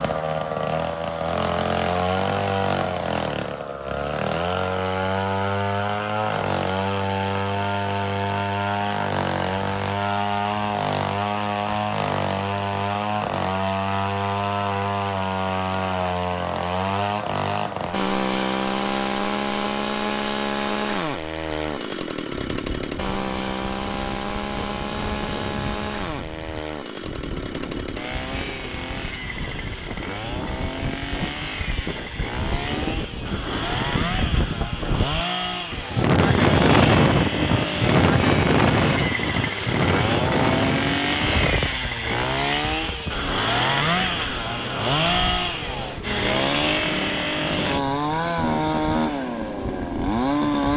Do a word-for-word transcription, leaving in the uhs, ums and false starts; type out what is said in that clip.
(no speech)